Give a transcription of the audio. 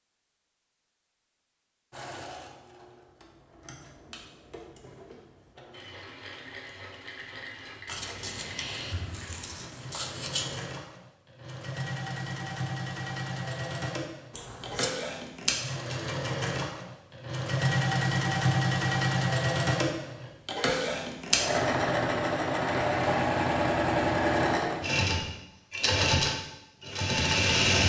(no speech)